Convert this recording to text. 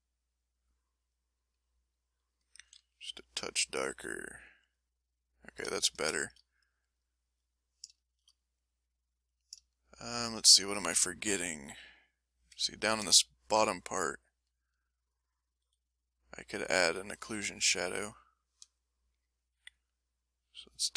Just a touch darker. Okay, that's better. Let's see, what am I forgetting? See, down in this bottom part, I could add an occlusion shadow. So let's